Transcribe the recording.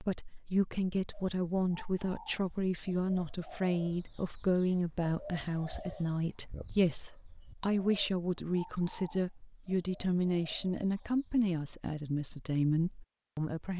But you can get what I want without trouble if you are not afraid of going about the house at night." "Yes, I wish I would reconsider your determination and accompany us," added Mr. Damon.